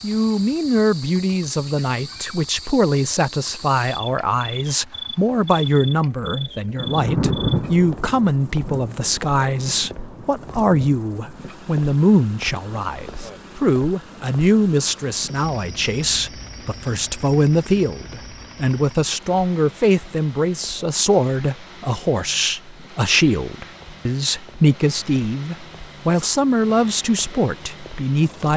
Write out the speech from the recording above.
You meaner beauties of the night, which poorly satisfy our eyes, more by your number than your light, you common people of the skies, what are you when the moon shall rise? True, a new mistress now I chase, the first foe in the field, and with a stronger faith embrace a sword, a horse, a shield. Is meekest Eve, while summer loves to sport beneath thy